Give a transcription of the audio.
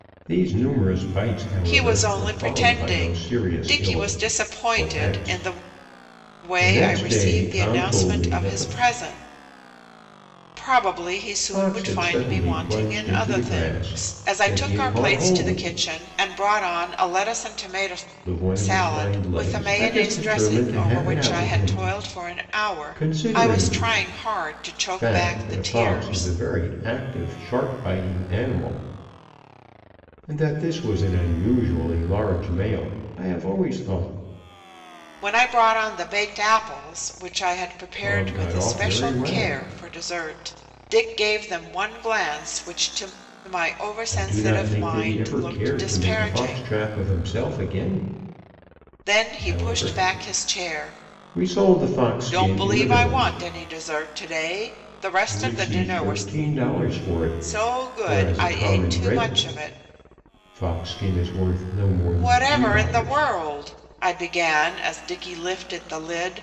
These numerous bites, however, he was only pretending. Dickie was disappointed in the way I received the announcement of his presence. Probably he soon would find me wanting in other things. As I took our plates to the kitchen and brought on a lettuce and tomato salad with a mayonnaise dressing over which I had toiled for an hour, I was trying hard to choke back the tears. The fox is a very active, sharp-biting animal, and that this was an unusually large male, I have always thought. When I brought on the baked apples, which I had prepared with especial care for dessert, Dick gave them one glance which to my oversensitive mind looked disparaging. Of himself again. Then he pushed back his chair. We sold the fox. Don't believe I want any dessert today. The rest of the dinner was $15 for it. So good I ate too much of it. Fox skin is worth no more than whatever in the world, I began as Dickie lifted the lid